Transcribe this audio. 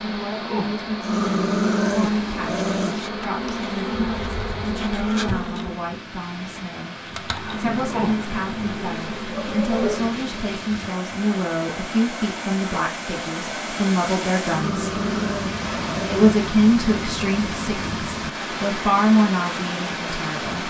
what accomplishments in the Rubicon Challenge dropped 10 minutes into laying down on the white thawing snow. Several seconds passed in silence, until the soldiers placed themselves in a row a few feet from the black figures and levelled their guns. It was akin to extreme sickness, though far more nauseating and terrible.